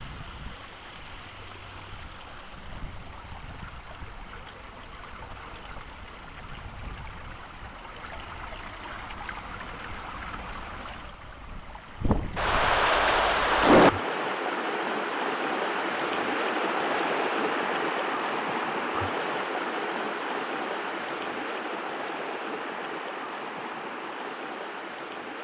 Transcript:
(no speech)